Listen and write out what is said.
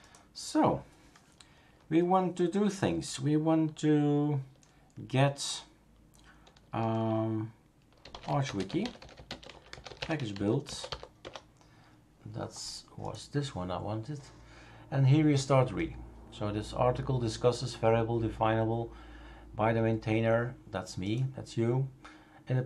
So we want to do things. We want to get ArchWiki package build. That was this one I wanted. And here you start reading. So this article discusses variable definable by the maintainer. That's me, that's you. In the